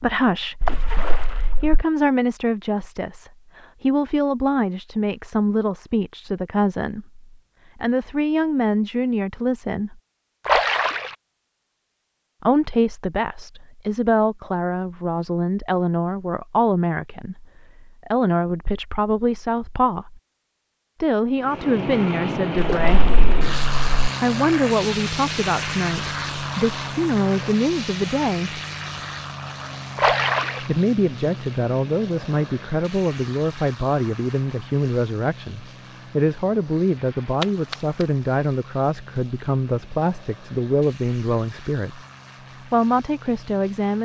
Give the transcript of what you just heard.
But hush! Here comes our Minister of Justice. He will feel obliged to make some little speech to the cousin." And the 3 young men drew near to listen. Own taste the best. Isabel, Clara, Rosalind, Eleanor were all American. Eleanor would pitch probably southpaw. "Still, he ought to have been here," said Debray. "I wonder what will be talked about tonight. This funeral is the news of the day." It may be objected that although this might be credible of the glorified body of even the human resurrection, it is hard to believe that the body which suffered and died on the cross could become thus plastic to the will of the indwelling Spirit. While Monte Cristo examined